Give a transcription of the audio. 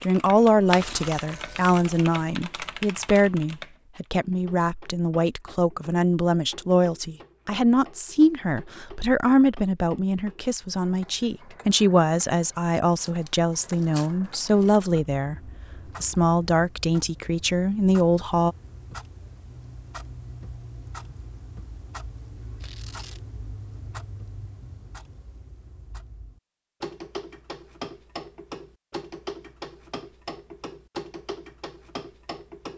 During all our life together, Alan's and mine, he had spared me, had kept me wrapped in the white cloak of an unblemished loyalty. I had not seen her, but her arm had been about me and her kiss was on my cheek. And she was, as I also had jealously known, so lovely there, a small, dark, dainty creature in the old hall.